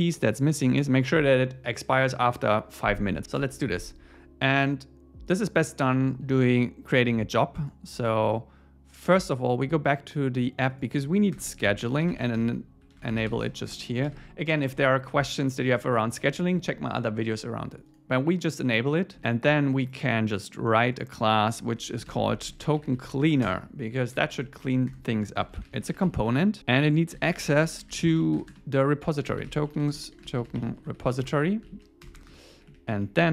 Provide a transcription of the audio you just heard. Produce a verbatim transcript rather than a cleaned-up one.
piece that's missing is make sure that it expires after five minutes. So let's do this. And this is best done doing creating a job. So first of all, we go back to the app because we need scheduling and then enable it just here. Again, if there are questions that you have around scheduling, check my other videos around it. But we just enable it, and then we can just write a class which is called token cleaner, because that should clean things up. It's a component and it needs access to the repository, tokens, token repository. And then